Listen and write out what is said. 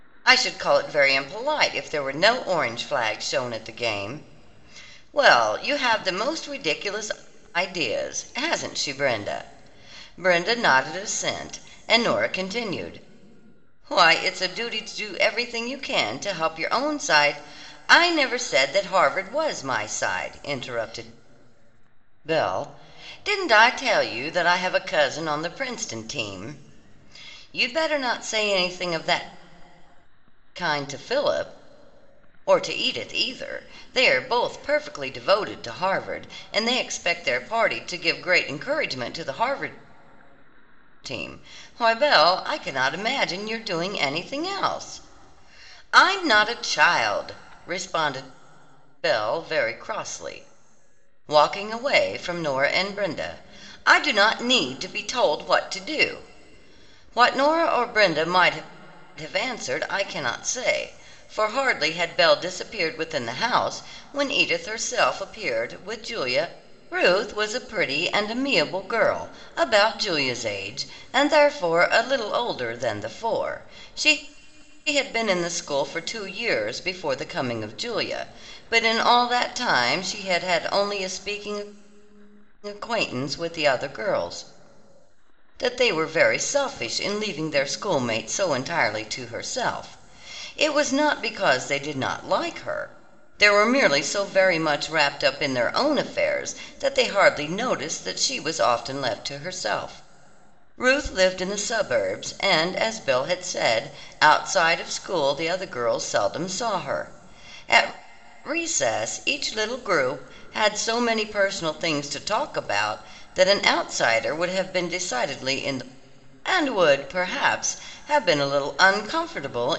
I should call it very impolite if there were no orange flags shown at the game." "Well, you have the most ridiculous ideas, hasn't she, Brenda?" Brenda nodded assent, and Nora continued: "Why, it's a duty to do everything you can to help your own side " "I never said that Harvard was my side," interrupted Belle. "Didn't I tell you that I have a cousin on the Princeton team?" "You'd better not say anything of that kind to Philip, or to Edith either. They are both perfectly devoted to Harvard, and they expect their party to give great encouragement to the Harvard team. Why, Belle, I cannot imagine your doing anything else." "I'm not a child," responded Belle very crossly, walking away from Nora and Brenda. "I do not need to be told what to do." What Nora or Brenda might have answered I cannot say, for hardly had Belle disappeared within the house, when Edith herself appeared with Julia. Ruth was a pretty and amiable girl, about Julia's age, and therefore a little older than the four. She had been in the school for 2 years before the coming of Julia, but in all that time she had had only a speaking acquaintance with the other girls. That they were very selfish in leaving their schoolmate so entirely to herself. It was not because they did not like her. They were merely so very much wrapped up in their own affairs that they hardly noticed that she was often left to herself. Ruth lived in the suburbs, and, as Belle had said, outside of school the other girls seldom saw her. At recess each little group had so many personal things to talk about that an outsider would have been decidedly in the and would, perhaps, have been a little uncomfortable